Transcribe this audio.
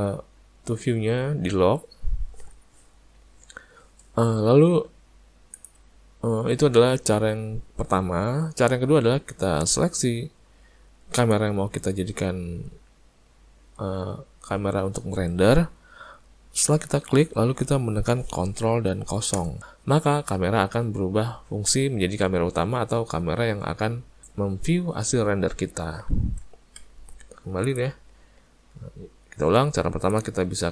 to view-nya di lock. Lalu itu adalah cara yang pertama. Cara yang kedua adalah kita seleksi kamera yang mau kita jadikan kamera untuk merender. Setelah kita klik, lalu kita menekan Ctrl dan 0, maka kamera akan berubah fungsi menjadi kamera utama atau kamera yang akan memview hasil render kita. Kembali ya. Kita ulang, cara pertama kita bisa